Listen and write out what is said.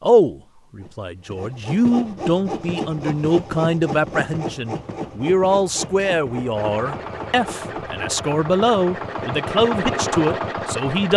"Oh," replied George, "you don't be under no kind of apprehension. We're all square, we are. F and a score below, with a clove hitched to it, so he